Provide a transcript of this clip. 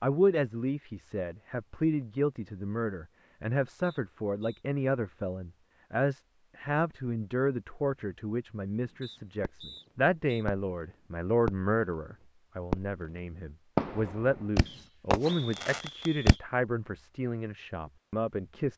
I would as lief, he said, have pleaded guilty to the murder, and have suffered for it like any other felon, as have to endure the torture to which my mistress subjects me. That day my lord murderer, I will never name him, was let loose. A woman was executed at Tyburn for stealing in a shop. Up and kissed